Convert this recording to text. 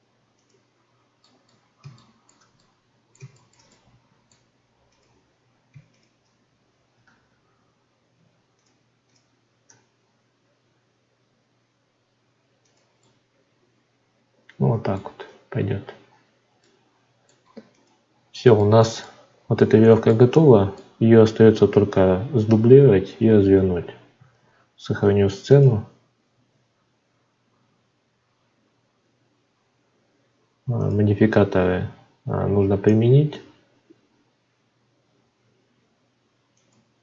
Вот так вот пойдет. Все, у нас вот эта веревка готова. Ее остается только сдублировать и развернуть. Сохраню сцену. Модификаторы нужно применить.